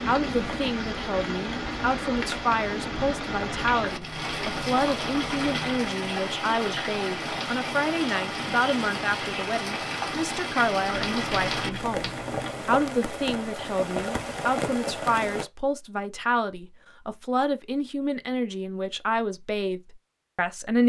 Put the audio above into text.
Out of the thing that held me, out from its fires pulsed vitality, a flood of inhuman energy in which I was bathed. On a Friday night, about a month after the wedding, Mr. Carlyle and his wife came home. Out of the thing that held me, out from its fires pulsed vitality, a flood of inhuman energy in which I was bathed. And